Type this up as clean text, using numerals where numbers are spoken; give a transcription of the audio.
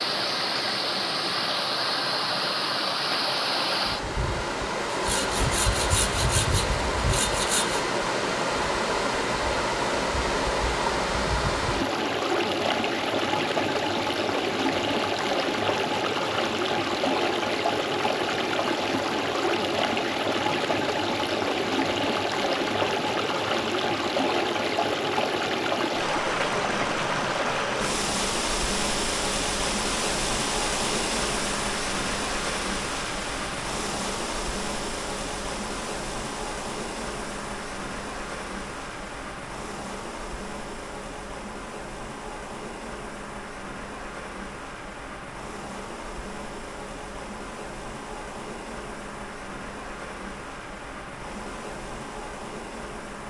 (no speech)